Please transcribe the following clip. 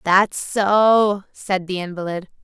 "That's so," said the invalid.